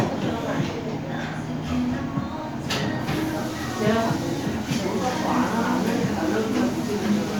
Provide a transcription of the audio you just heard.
(no speech)